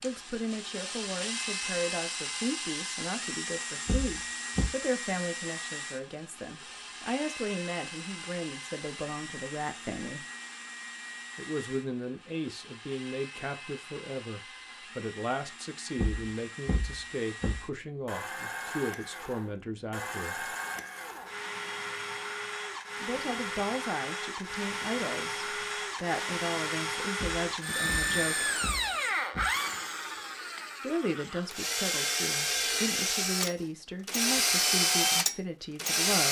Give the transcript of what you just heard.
Let's put in a cheerful word and say paradox or Pinky, so not to be good for food, but their family connections were against them. I asked what he meant, and he grinned and said they belonged to the rat family. It was within an ace of being made captive forever, but at last succeeded in making its escape and pushing off with 2 of its tormentors after it. Those are the doll's eyes to contain idols. That, at all events, is the legend and the joke. Clearly the dust would settle soon. Didn't you see at Easter? He must receive the infinities of love.